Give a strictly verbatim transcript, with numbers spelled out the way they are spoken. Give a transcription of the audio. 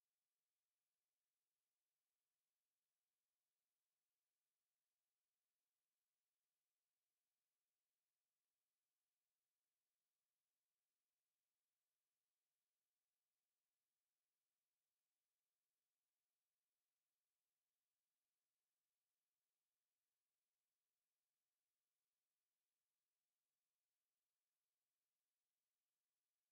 (no speech)